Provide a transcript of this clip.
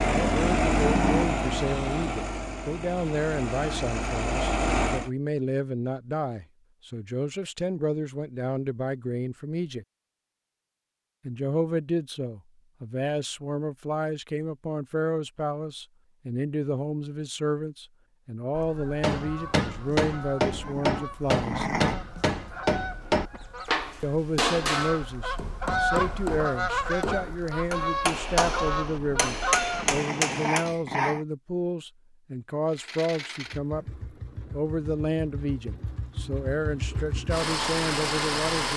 For sale either. Go down there and buy some for us, that we may live and not die. So Joseph's 10 brothers went down to buy grain from Egypt. And Jehovah did so. A vast swarm of flies came upon Pharaoh's palace and into the homes of his servants, and all the land of Egypt was ruined by the swarms of flies. Jehovah said to Moses, "Say to Aaron, stretch out your hand with your staff over the rivers, over the canals and over the pools, and cause frogs to come up over the land of Egypt." So Aaron stretched out his hand over the waters